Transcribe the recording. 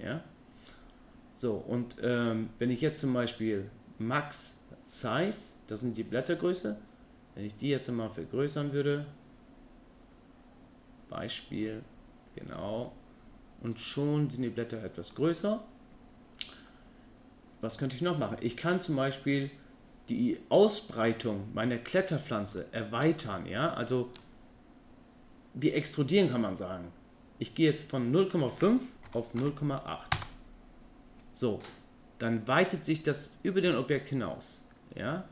Ja? So, und wenn ich jetzt zum Beispiel Max Size, das sind die Blättergröße, wenn ich die jetzt mal vergrößern würde, Beispiel, genau, und schon sind die Blätter etwas größer. Was könnte ich noch machen? Ich kann zum Beispiel die Ausbreitung meiner Kletterpflanze erweitern, ja, also wie extrudieren kann man sagen. Ich gehe jetzt von 0,5 auf 0,8. So, dann weitet sich das über den Objekt hinaus, ja,